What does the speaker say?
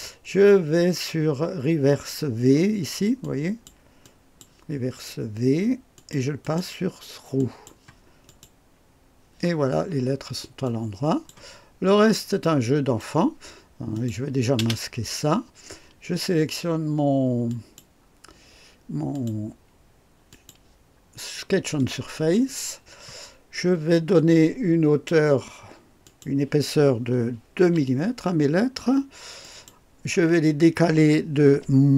Je vais sur reverse V ici, vous voyez, reverse V, et je le passe sur through. Et voilà, les lettres sont à l'endroit. Le reste est un jeu d'enfant. Je vais déjà masquer ça. Je sélectionne mon Sketch on Surface. Je vais donner une hauteur, une épaisseur de 2 mm à mes lettres. Je vais les décaler de